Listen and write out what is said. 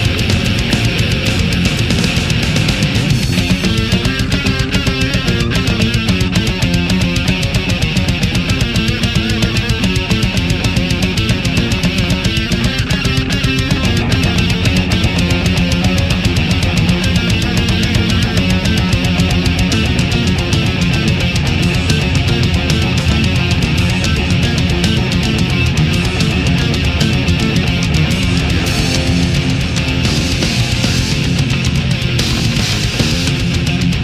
(no speech)